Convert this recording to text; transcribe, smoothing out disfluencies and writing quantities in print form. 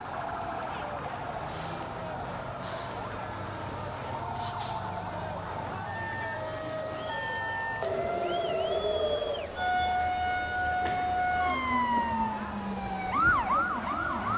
(no speech)